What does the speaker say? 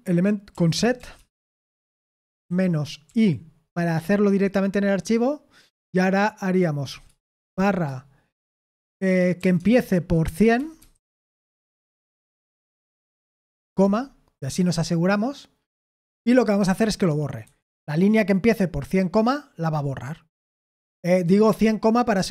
element con set menos i para hacerlo directamente en el archivo, y ahora haríamos barra que empiece por 100, coma, y así nos aseguramos, y lo que vamos a hacer es que lo borre. La línea que empiece por 100, la va a borrar. Digo 100, para